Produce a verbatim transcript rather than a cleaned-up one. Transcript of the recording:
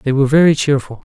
They were very cheerful.